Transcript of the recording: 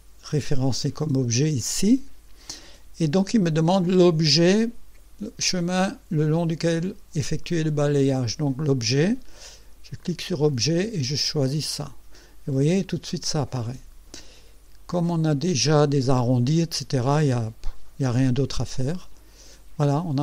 référencé comme objet ici. Et donc il me demande l'objet, le chemin le long duquel effectuer le balayage. Donc l'objet, je clique sur objet et je choisis ça. Et vous voyez, tout de suite ça apparaît. Comme on a déjà des arrondis, etc., il n'y a rien d'autre à faire. Voilà, on a